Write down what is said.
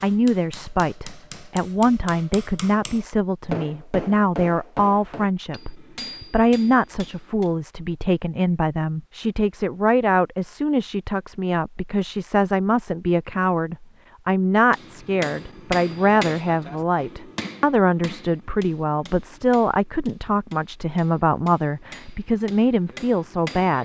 I knew their spite. At one time they could not be civil to me, but now they are all friendship. But I am not such a fool as to be taken in by them. She takes it right out as soon as she tucks me up, because she says I mustn't be a coward. I'm not scared, but I'd rather have the light. Father understood pretty well, but still I couldn't talk much to him about Mother, because it made him feel so bad.